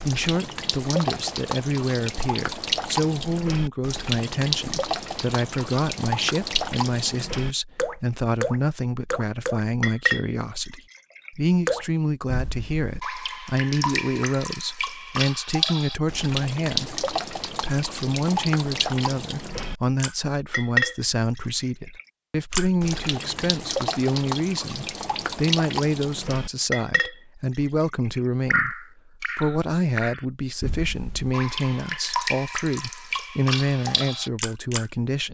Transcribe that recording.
In short, the wonders that everywhere appear so wholly engrossed my attention, that I forgot my ship and my sisters, and thought of nothing but gratifying my curiosity. Being extremely glad to hear it, I immediately arose, and taking a torch in my hand, passed from one chamber to another on that side from whence the sound proceeded. If putting me to expense was the only reason, they might lay those thoughts aside, and be welcome to remain, for what I had would be sufficient to maintain us, all three, in a manner answerable to our condition.